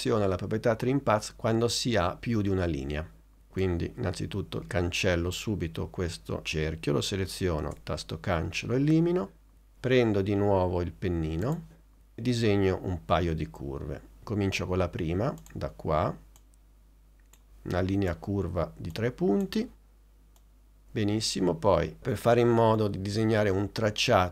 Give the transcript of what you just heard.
la proprietà TrimPath quando si ha più di una linea. Quindi innanzitutto cancello subito questo cerchio, lo seleziono, tasto cancello, lo elimino, prendo di nuovo il pennino e disegno un paio di curve. Comincio con la prima, da qua, una linea curva di 3 punti. Benissimo, poi per fare in modo di disegnare un tracciato